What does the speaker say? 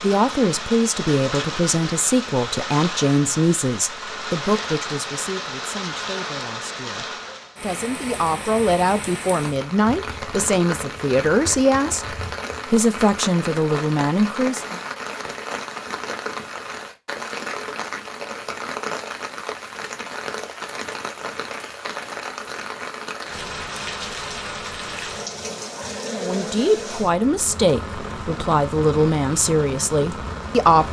The author is pleased to be able to present a sequel to Aunt Jane's Nieces, the book which was received with some favor last year. "Doesn't the opera let out before midnight, the same as the theaters?" he asked. His affection for the little man increased. "Oh, indeed, quite a mistake," replied the little man seriously. "The opera